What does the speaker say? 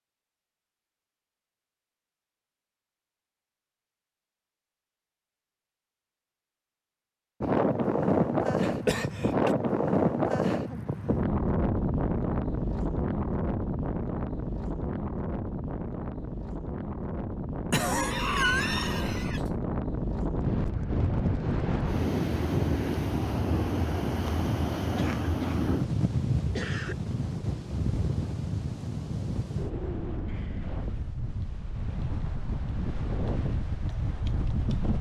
(no speech)